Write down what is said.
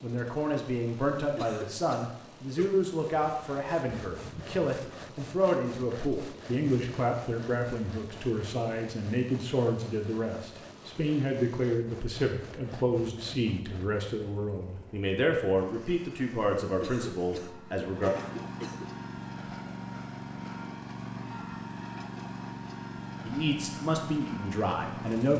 When their corn is being burnt up by the sun, the Zulus look out for a heaven bird, kill it, and throw it into a pool. The English clapped their grappling hooks to her sides, and naked swords did the rest. Spain had declared the Pacific a closed sea to the rest of the world. We may therefore repeat the two parts of our principle as regards. The eats must be eaten dry, and in no